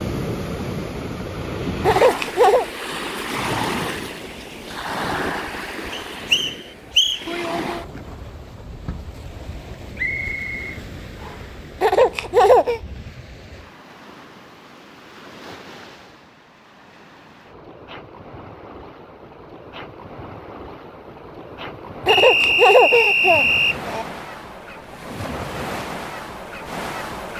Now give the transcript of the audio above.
(no speech)